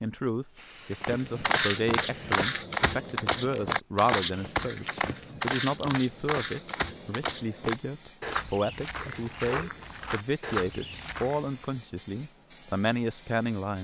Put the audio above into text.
In truth, his sense of prosaic excellence affected his verse rather than his prose, which is not only furtive, richly figured, poetic, as we say, but vitiated, all unconsciously, by many a scanning line.